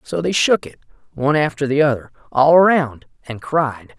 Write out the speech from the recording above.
So they shook it, one after the other, all around, and cried,